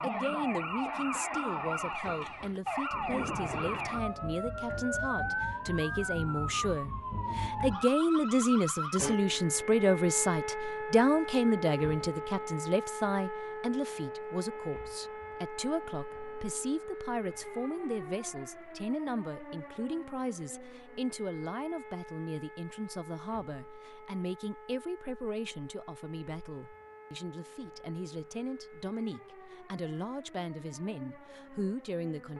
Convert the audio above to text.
Again the reeking steel was upheld, and Lafitte placed his left hand near the captain's heart to make his aim more sure. Again the dizziness of dissolution spread over his sight. Down came the dagger into the captain's left thigh, and Lafitte was a corpse. At 2 o'clock, perceived the pirates forming their vessels, 10 in number, including prizes, into a line of battle near the entrance of the harbour, and making every preparation to offer me battle. Lafitte and his lieutenant Dominique, and a large band of his men, who, during the